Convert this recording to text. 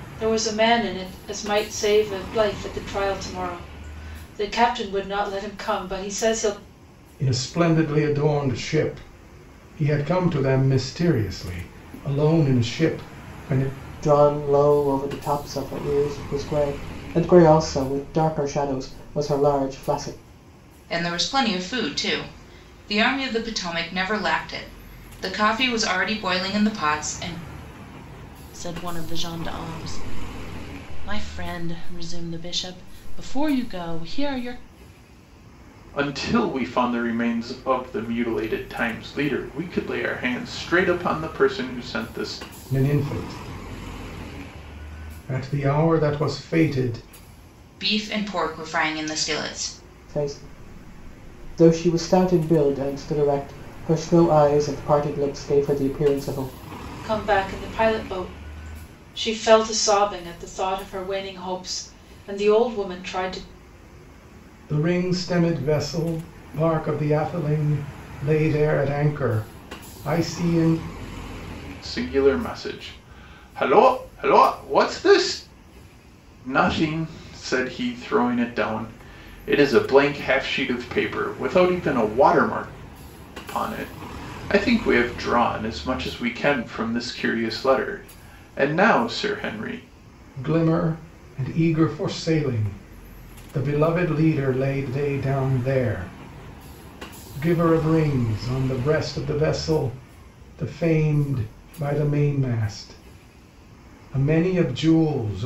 There was a man in it as might save a life at the trial tomorrow. The captain would not let him come, but he says he'll... In a splendidly adorned ship. He had come to them mysteriously, alone in a ship, when it... Drawn low over the tops of her ears was grey, and grey also, with darker shadows, was her large, flaccid... And there was plenty of food, too. The Army of the Potomac never lacked it. The coffee was already boiling in the pots, and... said one of the gendarmes. My friend, resumed the bishop, before you go, here are your... Until we found the remains of the mutilated Times leader, we could lay our hands straight upon the person who sent this... An infant. At the hour that was fated... Beef and pork were frying in the skillets. Though she was stout in build and stood erect, her slow eyes and parted lips gave her the appearance of a... Come back in the pilot boat. She fell to sobbing at the thought of her waning hopes, and the old woman tried to... The ring-stemmed vessel, bark of the Atheling, lay there at anchor. I see in... Singular message. Hello? Hello? What's this? Nothing, said he, throwing it down. It is a blank half-sheet of paper, without even a watermark on it. I think we have drawn as much as we can from this curious letter. And now, Sir Henry... Glimmer and eager for sailing. The beloved leader laid they down there. Giver of rings on the breast of the vessel, defamed by the mainmast. A many of jewels